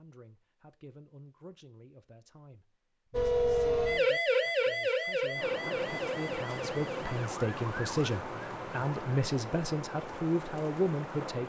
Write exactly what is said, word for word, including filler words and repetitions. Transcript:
Mandarin had given ungrudgingly of their time. Mister had kept the accounts with painstaking precision, and Missus Besant had proved how a woman could take